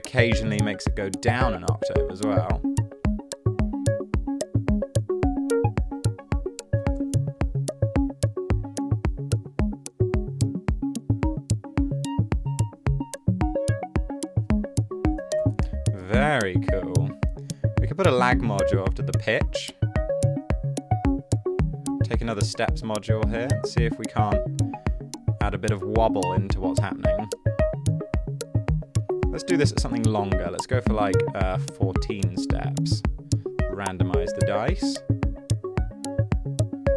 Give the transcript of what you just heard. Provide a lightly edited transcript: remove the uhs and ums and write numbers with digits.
occasionally makes it go down an octave as well. Very cool. We could put a lag module after the pitch. Take another steps module here, see if we can't add a bit of wobble into what's happening. Let's do this at something longer. Let's go for like 14 steps. Randomize the dice.